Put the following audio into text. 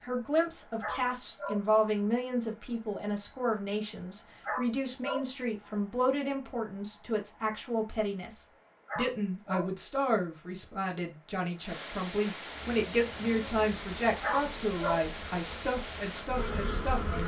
Her glimpse of tasks involving millions of people and a score of nations reduced Main Street from bloated importance to its actual pettiness. "Didn't I would starve," responded Johnny Chuck promptly. "When it gets near time for Jack Frost to arrive, I stuff and stuff and stuff.